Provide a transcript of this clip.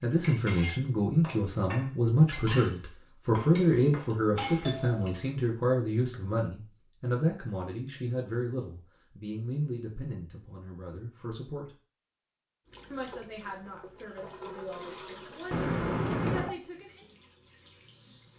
At this information, Go-Inkyo-sama was much perturbed, for further aid for her afflicted family seemed to require the use of money, and of that commodity she had very little, being mainly dependent upon her brother for support. Much that they had not servants to do all these things. One, that they took an